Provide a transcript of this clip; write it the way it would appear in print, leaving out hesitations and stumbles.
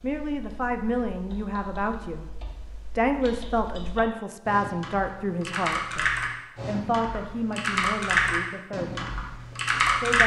Merely the 5 million you have about you. Danglars felt a dreadful spasm dart through his heart, and thought that he might be more lucky the third time.